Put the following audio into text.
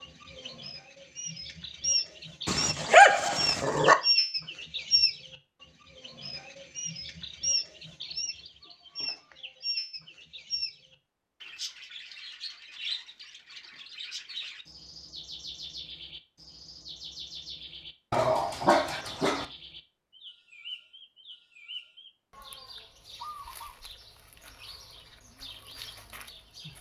(no speech)